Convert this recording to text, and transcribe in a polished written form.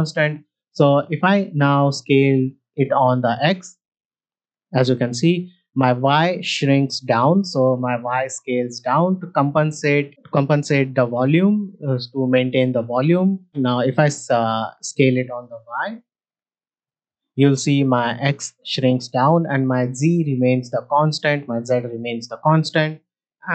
constant. So if I now scale it on the X, as you can see, my Y shrinks down. So my Y scales down to compensate the volume, to maintain the volume. Now if I scale it on the Y, you'll see my X shrinks down and my Z remains the constant, my Z remains the constant.